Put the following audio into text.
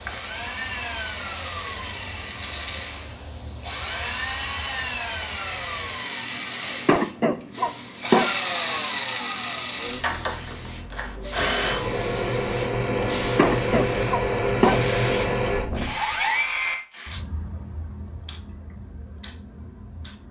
(no speech)